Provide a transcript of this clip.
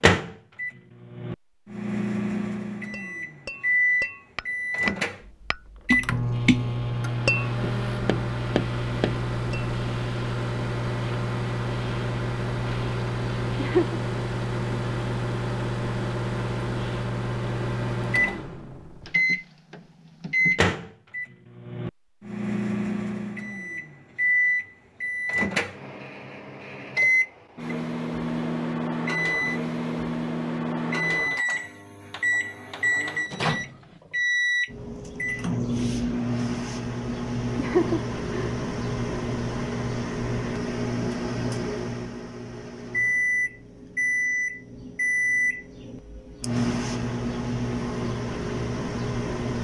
(no speech)